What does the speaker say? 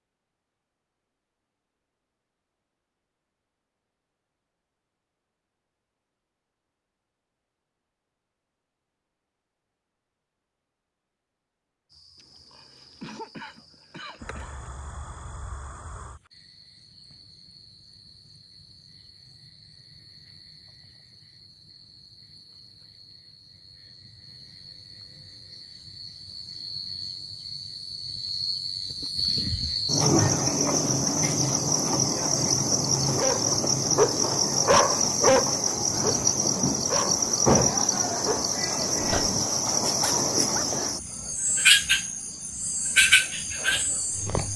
(no speech)